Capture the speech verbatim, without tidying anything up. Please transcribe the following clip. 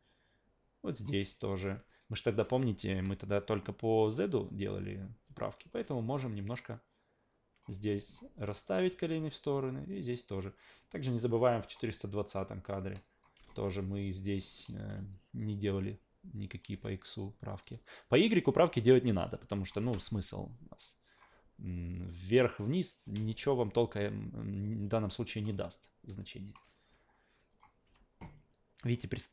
Вот здесь тоже. Мы же тогда, помните, мы тогда только по Z делали правки, поэтому можем немножко здесь расставить колени в стороны и здесь тоже. Также не забываем в четыреста двадцатом кадре. Тоже мы здесь э, не делали никакие по X правки. По Y правки делать не надо, потому что, ну, смысл у нас. Вверх-вниз ничего вам толком в данном случае не даст значения. Видите,